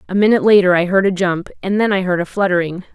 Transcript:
A minute later, I heard a jump, and then I heard a fluttering.